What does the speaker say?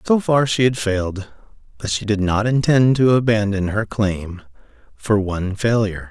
So far she had failed, but she did not intend to abandon her claim for one failure.